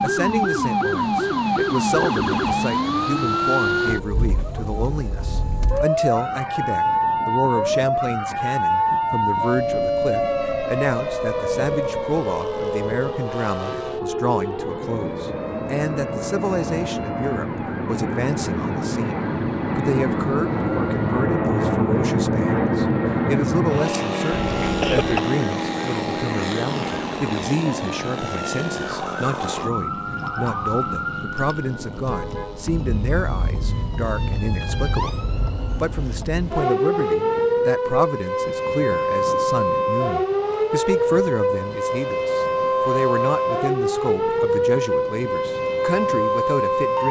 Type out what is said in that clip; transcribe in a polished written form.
Ascending the St. Lawrence, it was seldom that the sight of a human form gave relief to the loneliness, until at Quebec the roar of Champlain's cannon from the verge of the cliff announced that the savage prologue of the American drama was drawing to a close, and that the civilization of Europe was advancing on the scene. Could they have curbed or converted those ferocious bands? It is little less than certain that their dreams would have become a reality. The disease has sharpened their senses, not destroyed, not dulled them. The providence of God seemed in their eyes dark and inexplicable. But from the standpoint of liberty, that providence is clear as the sun at noon. To speak further of them is needless, for they were not within the scope of the Jesuit labors. A country without a fit